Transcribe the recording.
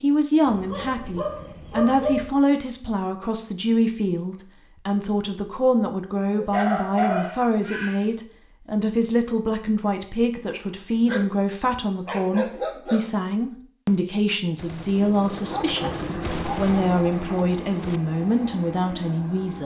He was young and happy, and as he followed his plough across the dewy field, and thought of the corn that would grow by and by in the furrows it made, and of his little black and white pig that would feed and grow fat on the corn, he sang: "Indications of zeal are suspicious, when they are employed every moment and without any reason.